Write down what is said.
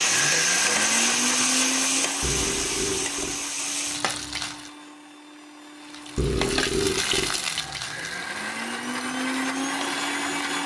(no speech)